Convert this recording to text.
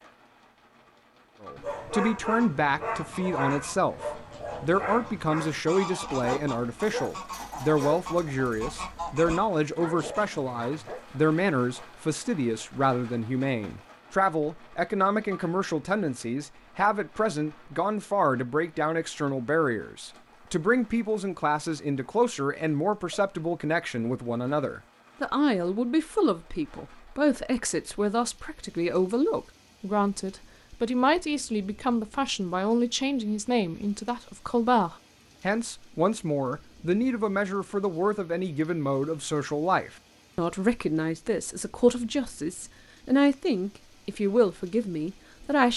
to be turned back to feed on itself. Their art becomes a showy display and artificial, their wealth luxurious, their knowledge over-specialized, their manners fastidious rather than humane. Travel, economic and commercial tendencies have at present gone far to break down external barriers, to bring peoples and classes into closer and more perceptible connection with one another. The Isle would be full of people. Both exits were thus practically overlooked. Granted, but he might easily become the fashion by only changing his name into that of Colbert. Hence, once more, the need of a measure for the worth of any given mode of social life. I not recognize this as a court of justice, and I think, if you will forgive me, that I